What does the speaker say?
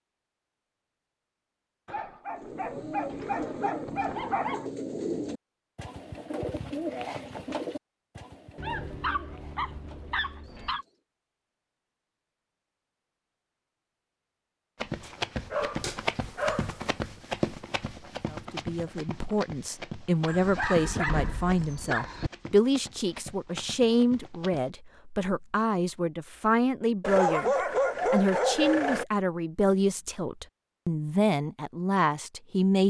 To be of importance in whatever place he might find himself. Billy's cheeks were a shamed red, but her eyes were defiantly brilliant, and her chin was at a rebellious tilt. And then, at last, he made